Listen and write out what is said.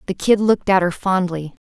The kid looked at her fondly.